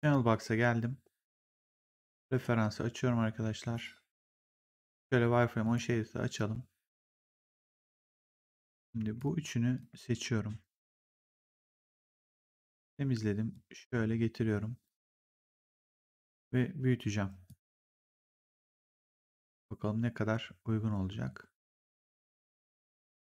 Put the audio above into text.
Channelbox'a geldim. Referansı açıyorum arkadaşlar. Şöyle wireframe on shaded'ı açalım. Şimdi bu üçünü seçiyorum. Temizledim. Şöyle getiriyorum. Ve büyüteceğim. Bakalım ne kadar uygun olacak.